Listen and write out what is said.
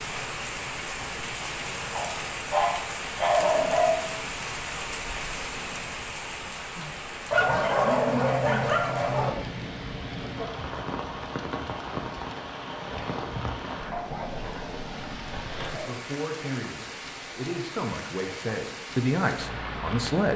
For 4 carriers, it is so much weight saved to the ice on the sled.